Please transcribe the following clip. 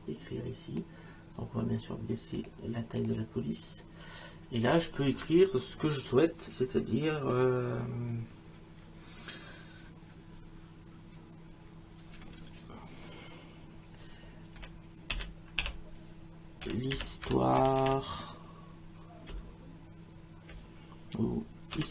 écrire ici. Donc on va bien sûr baisser la taille de la police. Et là, je peux écrire ce que je souhaite, c'est-à-dire l'histoire ou